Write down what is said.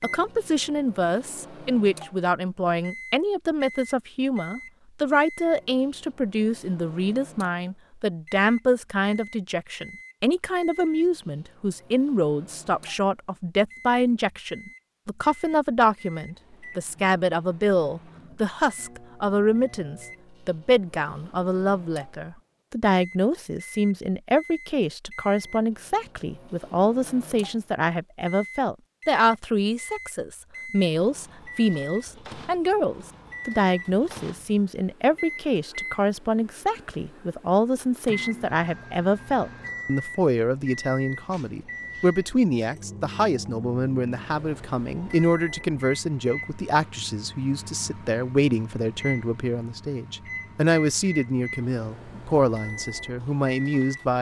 A composition in verse, in which, without employing any of the methods of humor, the writer aims to produce in the reader's mind the dampest kind of dejection, any kind of amusement whose inroads stop short of death by injection. The coffin of a document, the scabbard of a bill, the husk of a remittance, the bedgown of a love letter. The diagnosis seems in every case to correspond exactly with all the sensations that I have ever felt. There are 3 sexes, males, females, and girls. The diagnosis seems in every case to correspond exactly with all the sensations that I have ever felt. In the foyer of the Italian comedy, where between the acts, the highest noblemen were in the habit of coming in order to converse and joke with the actresses who used to sit there waiting for their turn to appear on the stage. And I was seated near Camille, Coraline's sister, whom I amused by